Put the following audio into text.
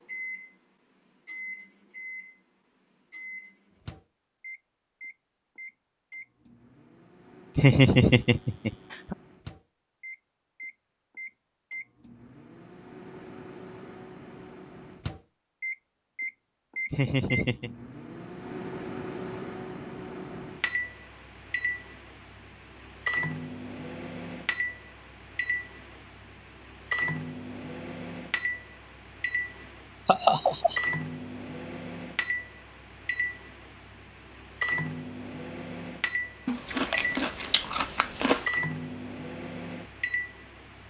(no speech)